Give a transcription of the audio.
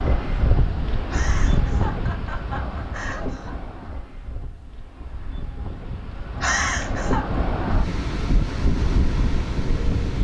(no speech)